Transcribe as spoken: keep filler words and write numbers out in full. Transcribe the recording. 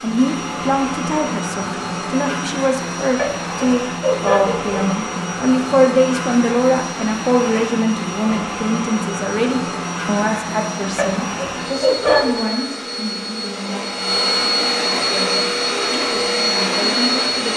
and he longed to tell her so. Tonight she was heard to meet oh, Philemon. Only four days from Dolora, and a whole regiment of women acquaintances already, and was at pursuit. So she turned once.